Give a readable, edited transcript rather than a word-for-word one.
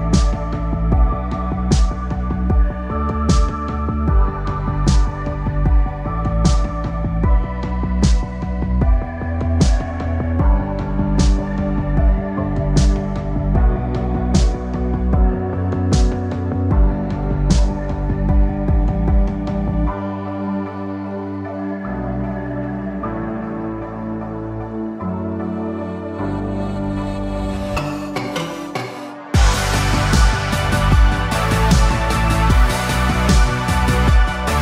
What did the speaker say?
(no speech)